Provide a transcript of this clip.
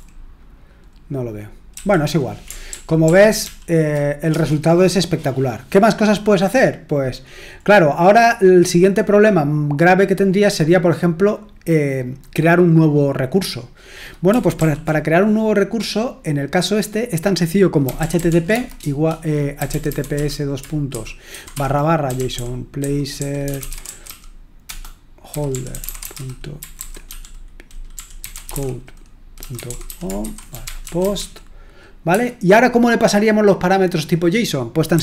No lo veo. Bueno, es igual. Como ves, el resultado es espectacular. ¿Qué más cosas puedes hacer? Pues, claro, ahora el siguiente problema grave que tendrías sería, por ejemplo, crear un nuevo recurso. Bueno, pues para crear un nuevo recurso, en el caso este, es tan sencillo como http igual https //JSON placeholder.code.com/post. ¿Vale? Y ahora, ¿cómo le pasaríamos los parámetros tipo JSON? Pues tan